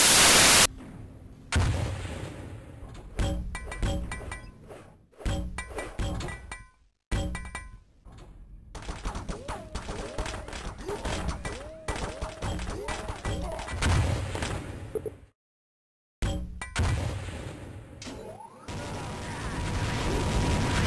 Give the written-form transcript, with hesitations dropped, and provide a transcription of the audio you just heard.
(no speech)